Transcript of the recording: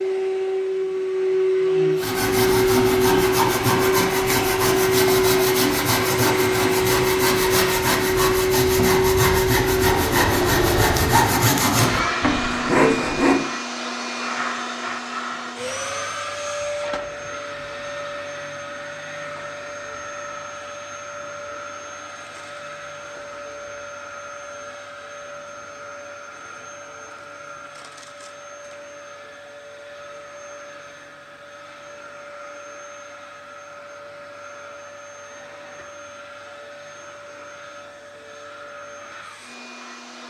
(no speech)